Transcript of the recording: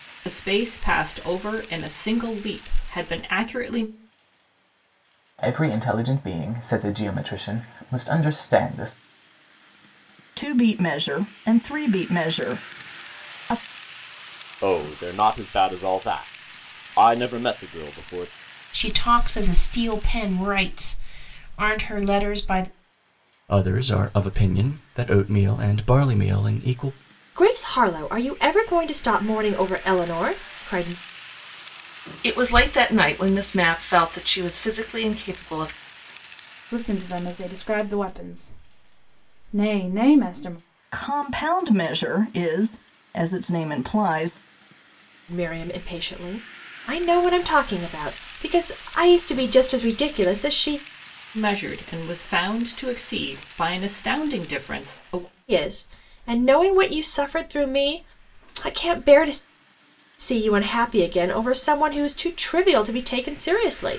The space passed over in a single leap had been accurately... Every intelligent being, said the geometrician, must understand this 2-beat measure and 3-beat measure. Oh, they're not as bad as all that. I never met the girl before. She talks as a steel pen writes. Aren't her letters by the... Others are of opinion that oatmeal and barley meal in equal... Grace Harlow, are you ever going to stop mourning over Eleanor? Cried... It was late that night when Miss Mapp felt that she was physically incapable of... Listen to them as they describe the weapons. Nay, nay, Master... Compound measure is, as its name implies... Miriam impatiently. I know what I'm talking about, because I used to be just as ridiculous as she... Measured and was found to exceed by an astounding difference... Yes, and knowing what you suffered through me, I can't bear to see you unhappy again over someone who is too trivial to be taken seriously.